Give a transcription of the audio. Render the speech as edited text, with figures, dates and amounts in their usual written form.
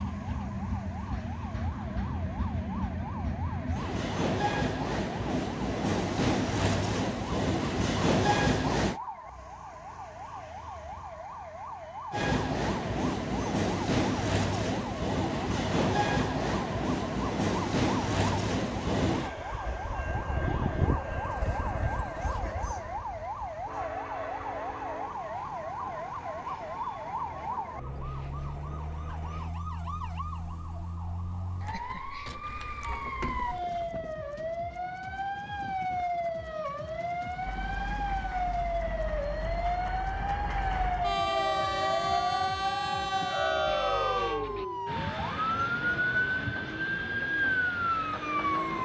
(no speech)